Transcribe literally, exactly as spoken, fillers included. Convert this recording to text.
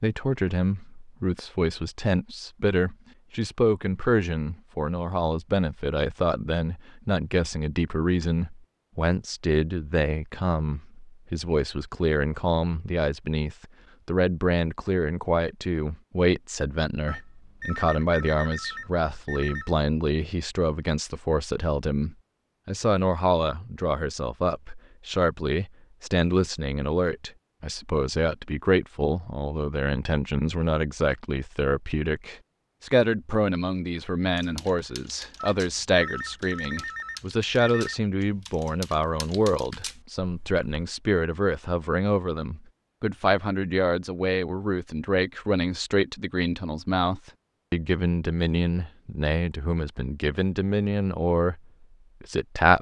They tortured him. Ruth's voice was tense, bitter. She spoke in Persian, for Norhala's benefit, I thought then, not guessing a deeper reason. Whence did they come? His voice was clear and calm, the eyes beneath. The red brand clear and quiet, too. Wait, said Ventnor, and caught him by the arm as, wrathfully, blindly, he strove against the force that held him. I saw Norhala draw herself up, sharply, stand listening and alert. I suppose they ought to be grateful, although their intentions were not exactly therapeutic. Scattered prone among these were men and horses. Others staggered, screaming. It was a shadow that seemed to be born of our own world, some threatening spirit of Earth hovering over them. Good five hundred yards away were Ruth and Drake, running straight to the green tunnel's mouth. Be given dominion, nay, to whom has been given dominion, or is it Tap?